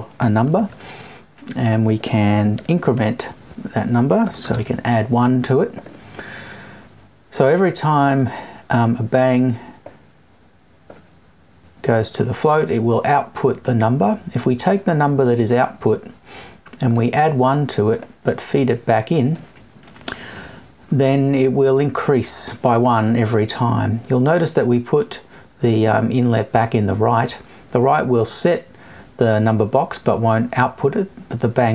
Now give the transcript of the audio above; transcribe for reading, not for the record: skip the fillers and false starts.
a number, and we can increment that number, so we can add 1 to it. So every time a bang goes to the float, it will output the number. If we take the number that is output and we add 1 to it but feed it back in, then it will increase by 1 every time. You'll notice that we put the inlet back in the right. The right will set the number box but won't output it, but the bang